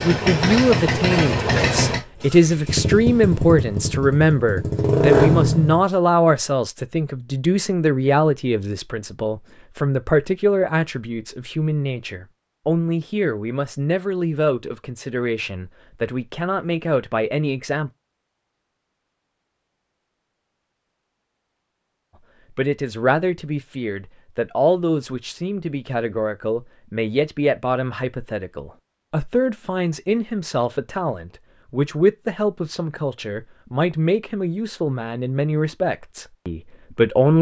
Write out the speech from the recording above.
With the view of attaining to this, it is of extreme importance to remember that we must not allow ourselves to think of deducing the reality of this principle from the particular attributes of human nature. Only here we must never leave out of consideration that we cannot make out by any example, but it is rather to be feared that all those which seem to be categorical may yet be at bottom hypothetical. A third finds in himself a talent, which with the help of some culture might make him a useful man in many respects, but only